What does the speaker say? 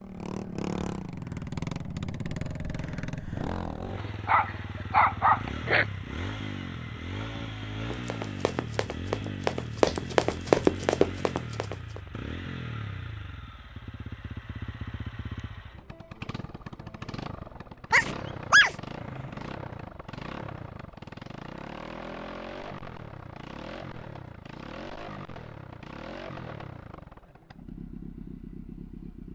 (no speech)